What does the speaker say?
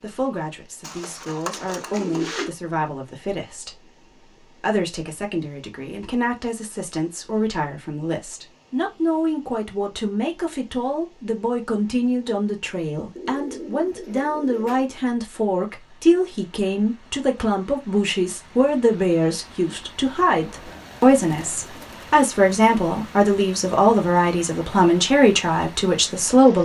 The full graduates of these schools are only the survival of the fittest. Others take a secondary degree and can act as assistants or retire from the list. Not knowing quite what to make of it all, the boy continued on the trail and went down the right-hand fork till he came to the clump of bushes where the bears used to hide. Poisonous, as for example, are the leaves of all the varieties of the plum and cherry tribe to which the sloe belongs.